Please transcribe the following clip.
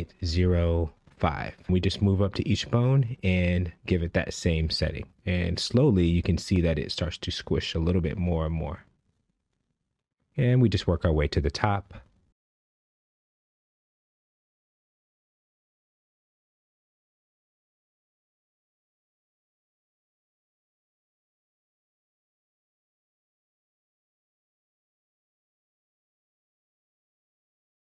0.05. We just move up to each bone and give it that same setting. And slowly you can see that it starts to squish a little bit more and more. And we just work our way to the top.